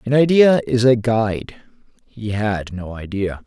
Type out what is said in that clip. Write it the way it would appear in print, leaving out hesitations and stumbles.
An idea is a guide. He had no idea.